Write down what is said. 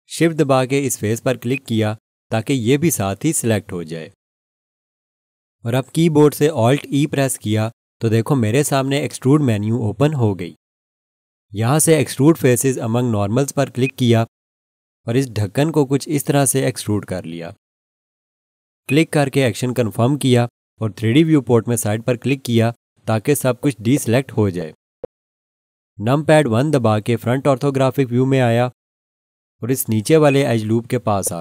Shift दबा के इस फेस पर क्लिक किया ताकि ये भी साथ ही सिलेक्ट हो जाए। और अब कीबोर्ड से Alt E प्रेस किया तो देखो मेरे सामने एक्सट्रूड मेन्यू ओपन हो गई। यहाँ से एक्सट्रूड फेसेस अमंग नॉर्मल्स पर क्लिक किया और इस ढक्कन को कुछ इस तरह से एक्सट्रूड कर लिया। क्लिक करके एक्शन कंफर्म किया और 3D व्यू पोर्ट में साइड पर क्लिक किया ताकि सब कुछ डीसिलेक्ट हो जाए। नमपैड 1 दबा के फ्रंट ऑर्थोग्राफिक व्यू में आया और इस नीचे वाले एज लूप के पास आ